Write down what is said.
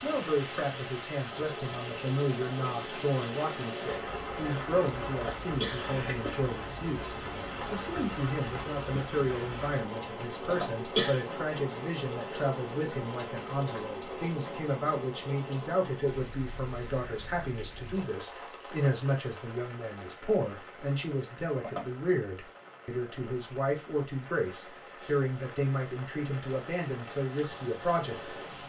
Milbury sat with his hands resting on the familiar knobbed thorn walking stick, whose growing he had seen before he enjoyed its use. The scene to him was not the material environment of his person, but a tragic vision that traveled with him like an envelope. Things came about which made me doubt if it would be for my daughter's happiness to do this, inasmuch as the young man is poor, and she was delicately reared, either to his wife or to Grace, fearing that they might entreat him to abandon so risky a project.